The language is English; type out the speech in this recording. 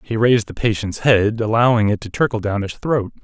He raised the patient's head, allowing it to trickle down his throat.